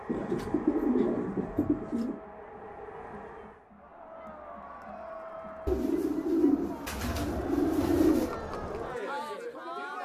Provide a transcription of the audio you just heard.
(no speech)